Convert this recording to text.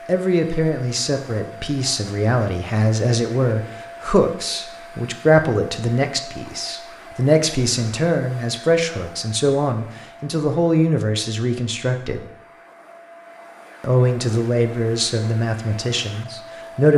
Every apparently separate piece of reality has, as it were, hooks which grapple it to the next piece. The next piece, in turn, has fresh hooks, and so on, until the whole universe is reconstructed. Owing to the labors of the mathematicians,